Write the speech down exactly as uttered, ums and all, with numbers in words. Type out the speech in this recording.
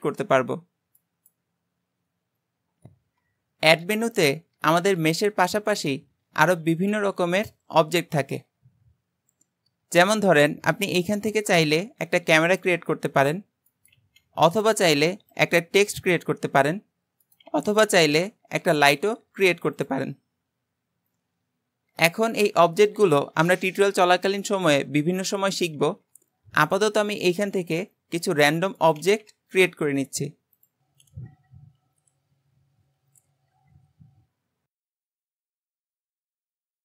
করতে পারবো। অ্যাড মেনুতে আমাদের মেশের পাশাপাশি আরও বিভিন্ন রকমের অবজেক্ট থাকে। যেমন ধরেন আপনি এইখান থেকে চাইলে একটা ক্যামেরা ক্রিয়েট করতে পারেন, অথবা চাইলে একটা টেক্সট ক্রিয়েট করতে পারেন, অথবা চাইলে একটা লাইটও ক্রিয়েট করতে পারেন। এখন এই অবজেক্টগুলো আমরা টিউটোরিয়াল চলাকালীন সময়ে বিভিন্ন সময় শিখব। আপাতত আমি এইখান থেকে কিছু র্যান্ডম অবজেক্ট ক্রিয়েট করে নিচ্ছি।